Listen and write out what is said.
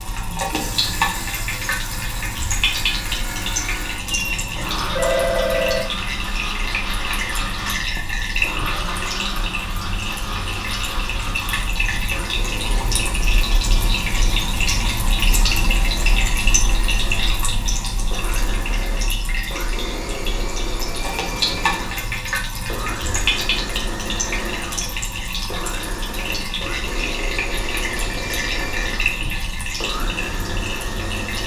(no speech)